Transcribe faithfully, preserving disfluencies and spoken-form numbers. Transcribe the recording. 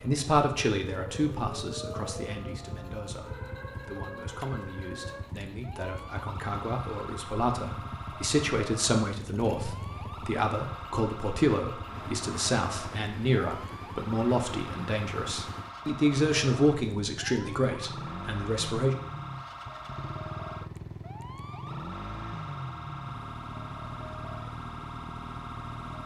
In this part of Chile, there are two passes across the Andes to Mendoza. The one most commonly used, namely that of Aconcagua or Uspallata, is situated some way to the north. The other, called the Portillo, is to the south and nearer, but more lofty and dangerous. The exertion of walking was extremely great, and the respiration.